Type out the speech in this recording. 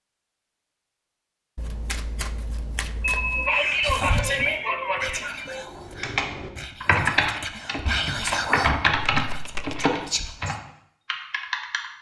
(no speech)